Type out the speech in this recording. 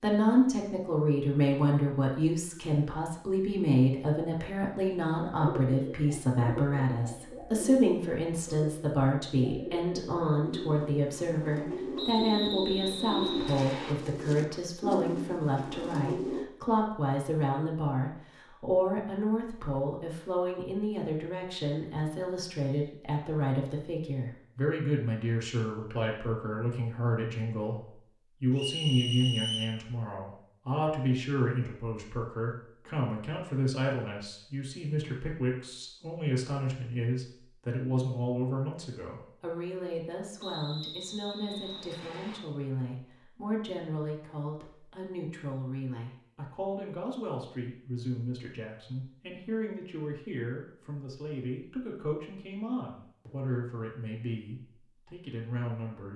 The non-technical reader may wonder what use can possibly be made of an apparently non-operative piece of apparatus. Assuming, for instance, the bar to be end-on toward the observer, that end will be a south pole if the current is flowing from left to right, clockwise around the bar, or a north pole if flowing in the other direction, as illustrated at the right of the figure. "Very good, my dear sir," replied Perker, looking hard at Jingle. "You will see me again, young man, tomorrow." "Ah, to be sure," interposed Perker. "Come, account for this idleness. You see, Mr. Pickwick's only astonishment is that it wasn't all over months ago." A relay thus wound is known as a differential relay, more generally called a neutral relay. "I called in Goswell Street," resumed Mr. Jackson, "and hearing that you were here from the slavey, took a coach and came on. Whatever it may be, take it in round numbers.